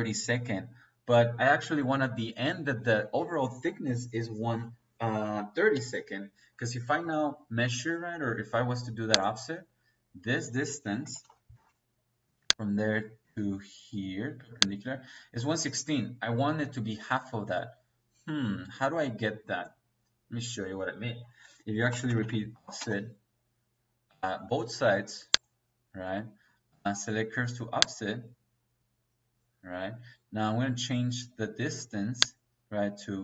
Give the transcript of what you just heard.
1/32, but I actually want at the end that the overall thickness is 1/32, because if I now measure, right, or if I was to do that offset, this distance from there to here, perpendicular, is 1/16. I want it to be half of that. How do I get that? Let me show you what I mean. If you actually repeat offset, both sides, right, select curves to offset, right. Now I'm going to change the distance, right, to